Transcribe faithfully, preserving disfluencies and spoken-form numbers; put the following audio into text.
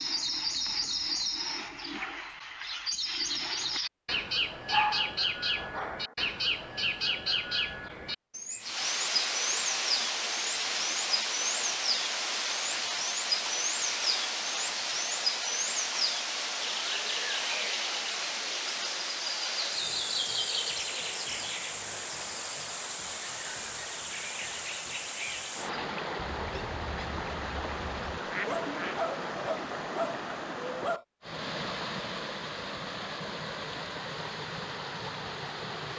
(no speech)